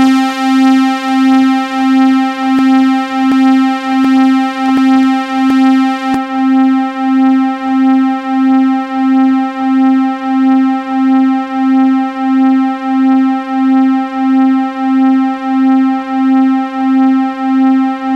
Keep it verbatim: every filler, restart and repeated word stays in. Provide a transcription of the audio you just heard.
(no speech)